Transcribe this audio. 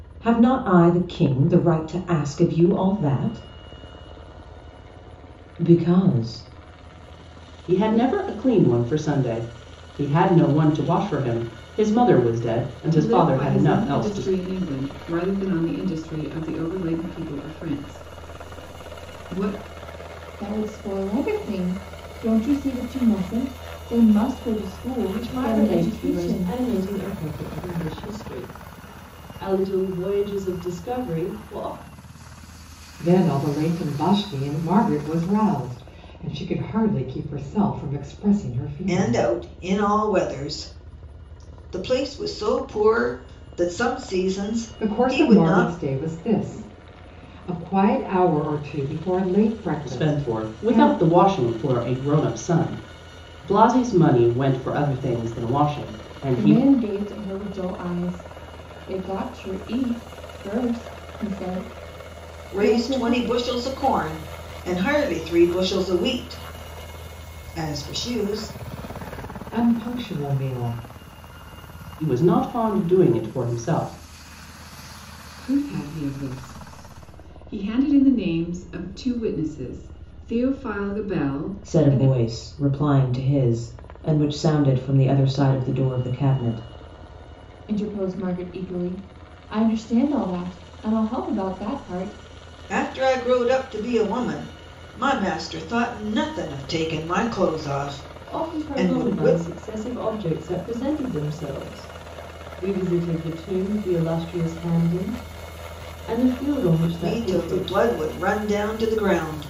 Have not I, the king, the right to ask of you all that? Because he had never a clean one for Sunday. He had no one to wash for him. His mother was dead, and his father had enough else to do. In England, rather than on the industry of the overladen people of France. What? That would spoil everything. Don't you see that you mustn't? They must go to school, which might be education. Animating epoch of English history. Our little voyages of discovery. Well, then all the length in Vashti and Margaret was roused, and she could hardly keep herself from expressing her feelings. And out in all weathers. The place was so poor that some seasons the course of Margaret's day was this: a quiet hour or two before a late breakfast. Spent for, without the washing for a grown-up son. Blasé's money went for other things than washing, and the man gazed at her with dull eyes. "It got to eat first," he said. "Raised 20 bushels of corn, and hardly 3 bushels of wheat. As for shoes, unpunctual meal." He was not fond of doing it for himself. Proof had he of this. He handed in the names of 2 witnesses. Theophile the Bell, said a voice, replying to his, and which sounded from the other side of the door of the cabinet. Interposed Margaret eagerly. "I understand all that, and I'll help about that part. After I growed up to be a woman, my master thought nothing of taking my clothes off. Often troubled by successive objects that presented themselves. We visited the tomb of the illustrious Camden, and the field on which that till the blood would run down to the ground.